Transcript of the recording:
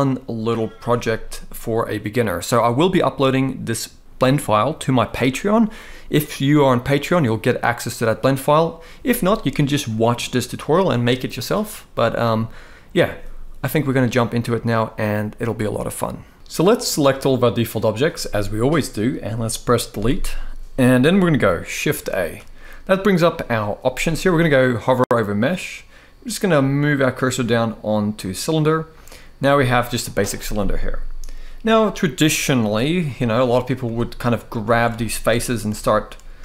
little project for a beginner. So I will be uploading this blend file to my Patreon. If you are on Patreon, you'll get access to that blend file. If not, you can just watch this tutorial and make it yourself. But yeah, I think we're going to jump into it now and it'll be a lot of fun. So let's select all of our default objects as we always do, and let's press delete. And then we're going to go Shift A. That brings up our options here. We're going to go hover over mesh. We're just going to move our cursor down onto cylinder. Now we have just a basic cylinder here. Now, traditionally, a lot of people would kind of grab these faces and start